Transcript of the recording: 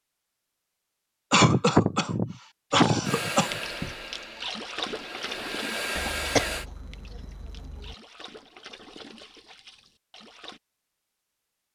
(no speech)